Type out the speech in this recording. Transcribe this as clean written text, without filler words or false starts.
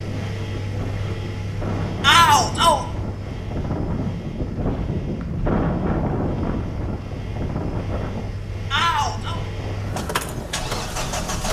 Ow! Ow!